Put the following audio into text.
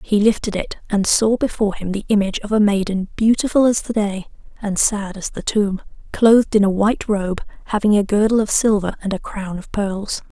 He lifted it and saw before him the image of a maiden beautiful as the day and sad as the tomb, clothed in a white robe, having a girdle of silver and a crown of pearls.